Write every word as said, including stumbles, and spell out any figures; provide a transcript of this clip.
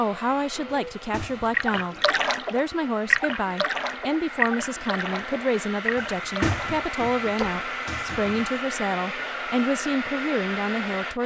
Oh, how I should like to capture Black Donald. There's my horse, goodbye." And before Missus Condiment could raise another objection, Capitola ran out, sprang into her saddle, and was seen careering down the hill toward